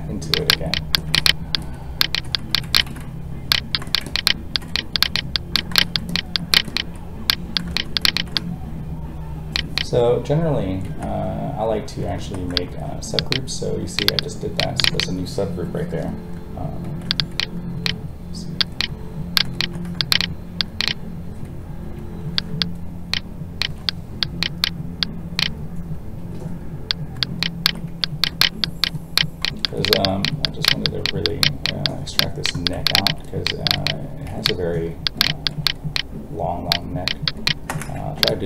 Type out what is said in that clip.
into it again. So generally, I like to actually make subgroups. So you see I just did that, so there's a new subgroup right there. Because I just wanted to really extract this neck out, because it has a very long neck. Try to